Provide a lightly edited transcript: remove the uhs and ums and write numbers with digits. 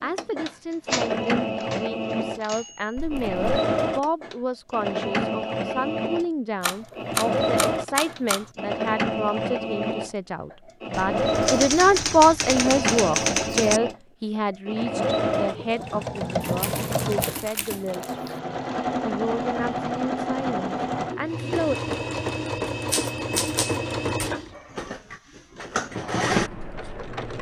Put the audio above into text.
As pedestrians lingered between himself and the mill, Bob was conscious of the sun cooling down, of the excitement that had prompted him to set out. But he did not pause in his walk till he had reached the head of the river which fed the mill. He rode in absolute silence and slowed.